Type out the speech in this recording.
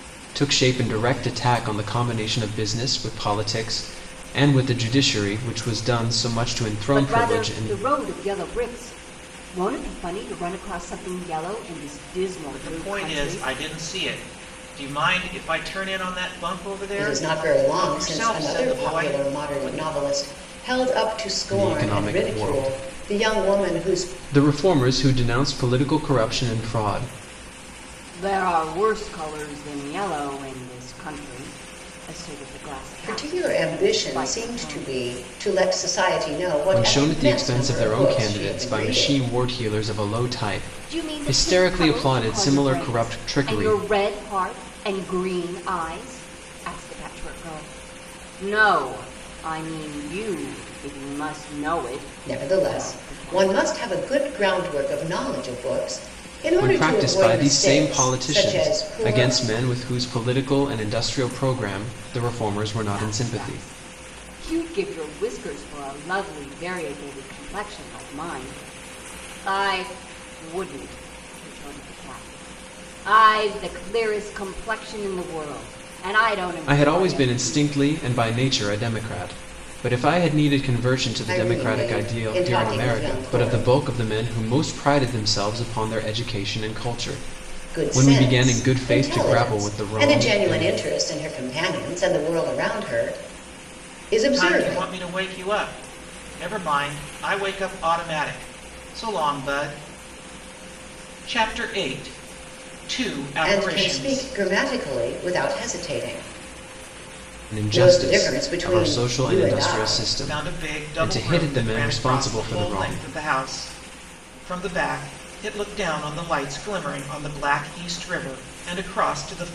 took shape in direct attack on the combination of business with politics and with the judiciary, which was done so much to enthrone privilege and the road of yellow bricks. Won't it be funny to run across something yellow in this dismal blue country? The point is, I didn't see it. Do you mind if I turn in on that bump over there? It is not very long since another popular modern novelist held up to scorn and ridicule the young woman whose... The reformers who denounced political corruption and fraud. There are worse colors than yellow in this country, asserted the glass cat. Particular ambition seemed to be to let society know what... When shown at the expense of their own candidates by machine ward healers of a low type, hysterically applauded similar corrupt trickery. And your red heart and green eyes? Asked the patchwork girl. No, I mean you, if you must know it. Nevertheless, one must have a good groundwork of knowledge of books in order when practiced by these same politicians against men with whose political and industrial program the reformers were not in sympathy. You'd give your whiskers for a lovely variegated complexion like mine. I wouldn't, retorted the cat. I've the clearest complexion in the world, and I don't... I had always been instinctively and by nature a Democrat. But if I had needed conversion to the democratic ideal here in America, but of the bulk of the men who most prided themselves upon their education and culture, when we began in good faith to grapple with the wrong and a genuine interest in her companions and the world around her, is absurd. You want me to wake you up? Never mind, I wake up automatic. So long, bud. Chapter 8. 2 Apparitions. And can speak grammatically without hesitating. An injustice of our social and industrial system, and to hit at the men responsible for the wrong. The house. From the back, it looked down on the lights glimmering on the black East River and across to the